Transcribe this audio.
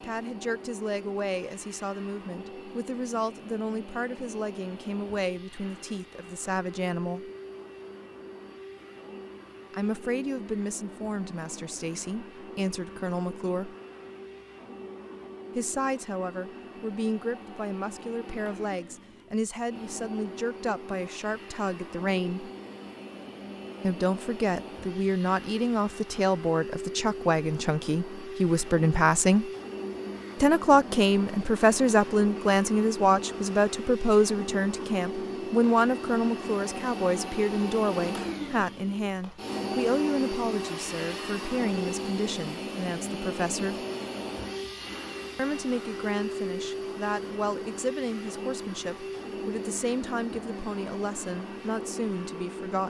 Pat had jerked his leg away as he saw the movement, with the result that only part of his legging came away between the teeth of the savage animal. "I'm afraid you have been misinformed, Master Stacy," answered Colonel McClure. His sides, however, were being gripped by a muscular pair of legs, and his head was suddenly jerked up by a sharp tug at the rein. "Now don't forget that we are not eating off the tailboard of the chuck wagon, Chunky," he whispered in passing. 10 o'clock came, and Professor Zeppelin, glancing at his watch, was about to propose a return to camp, when one of Colonel McClure's cowboys appeared in the doorway, hat in hand. "We owe you an apology, sir, for appearing in this condition," announced the professor. Determined to make a grand finish that, while exhibiting his horsemanship, would at the same time give the pony a lesson not soon to be forgotten.